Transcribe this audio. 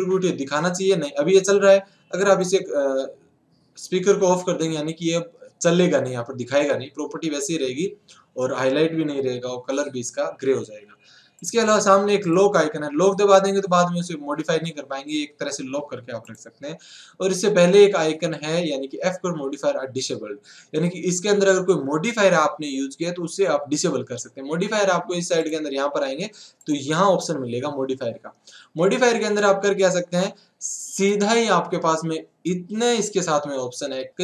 Contribute दिखाना चाहिए, नहीं अभी ये चल रहा है। अगर आप इसे स्पीकर को ऑफ कर देंगे यानी कि ये चलेगा नहीं, यहाँ पर दिखाएगा नहीं, प्रॉपर्टी वैसी रहेगी और हाईलाइट भी नहीं रहेगा और कलर भी इसका ग्रे हो जाएगा। इसके अलावा सामने एक लॉक आइकन है, लॉक दबा देंगे तो बाद में उसे मॉडिफाई नहीं कर पाएंगे, एक तरह से लॉक करके आप रख सकते हैं। और इससे पहले एक आइकन है यानी कि F मॉडिफायर आर डिसेबल्ड, यानी कि इसके अंदर अगर कोई मॉडिफायर आपने यूज किया तो उससे आप डिसेबल कर सकते हैं। मॉडिफायर आपको इस साइड के अंदर यहाँ पर आएंगे तो यहाँ ऑप्शन मिलेगा मॉडिफायर का। मॉडिफायर के अंदर आप कर क्या सकते हैं, सीधा ही आपके पास में इतने इसके साथ में ऑप्शन है,